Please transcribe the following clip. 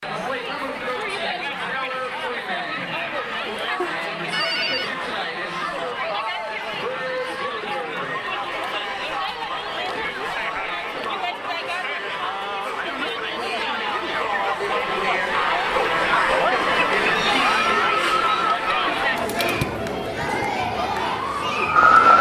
(no speech)